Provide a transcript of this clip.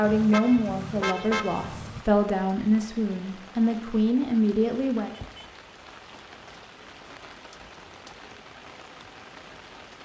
shouting no more of her lover's loss, fell down in a swoon, and the queen immediately went